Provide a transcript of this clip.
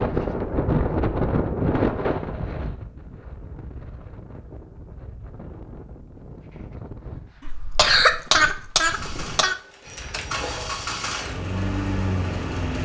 (no speech)